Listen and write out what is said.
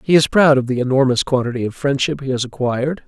He is proud of the enormous quantity of friendship he has acquired,